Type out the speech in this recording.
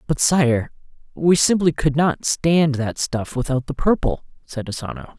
But sire, we simply could not stand that stuff without the purple, said Asano.